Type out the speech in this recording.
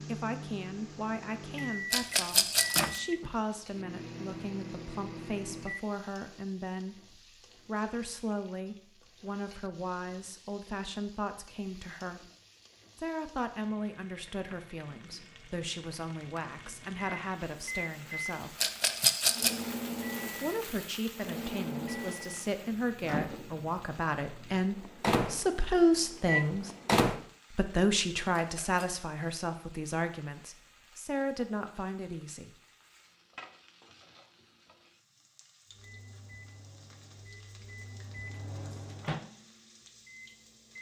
If I can, why I can, that's all. She paused a minute, looking at the plump face before her, and then, rather slowly, one of her wise, old-fashioned thoughts came to her. Sarah thought Emily understood her feelings, though she was only wax and had a habit of staring herself. One of her chief entertainments was to sit in her garret or walk about it and suppose things. But though she tried to satisfy herself with these arguments, Sarah did not find it easy.